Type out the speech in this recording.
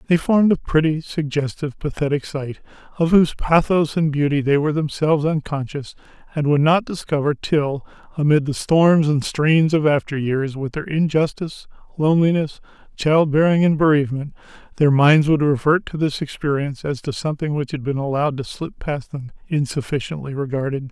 They formed a pretty, suggestive, pathetic sight, of whose pathos and beauty they were themselves unconscious, and would not discover till, amid the storms and strains of after years, with their injustice, loneliness, childbearing, and bereavement, their minds would revert to this experience as to something which had been allowed to slip past them, insufficiently regarded.